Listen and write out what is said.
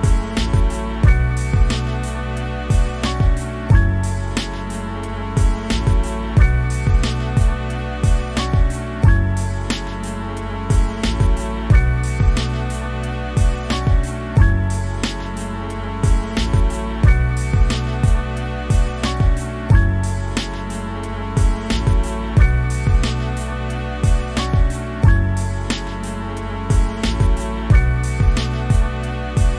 (no speech)